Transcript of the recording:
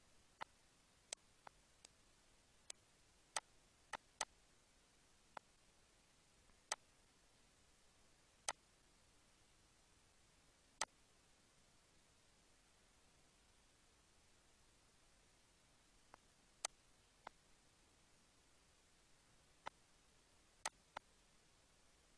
(no speech)